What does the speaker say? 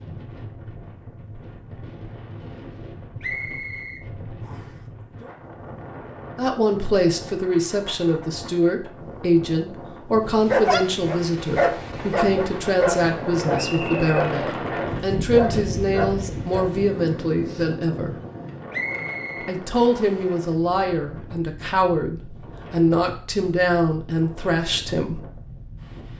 That one placed for the reception of the steward, agent, or confidential visitor who came to transact business with the baronet, and trimmed his nails more vehemently than ever. I told him he was a liar and a coward, and knocked him down and thrashed him.